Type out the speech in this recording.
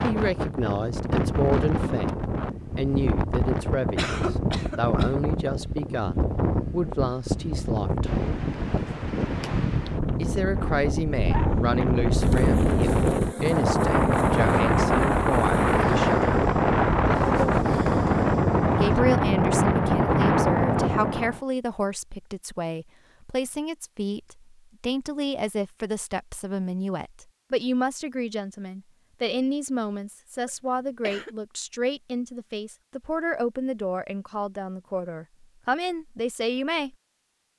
He recognised its modern fame and knew that its ravages, though only just begun, would last his lifetime. Is there a crazy man running loose around here? Ernestine Johansson inquired of the show. Gabriel Anderson mechanically observed how carefully the horse picked its way, placing its feet daintily as if for the steps of a minuet. But you must agree, gentlemen, that in these moments Sesoi the Great looked straight into the face. The porter opened the door and called down the corridor. "Come in, they say you may."